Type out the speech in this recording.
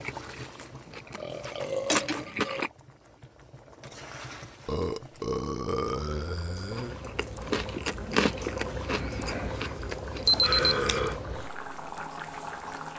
(no speech)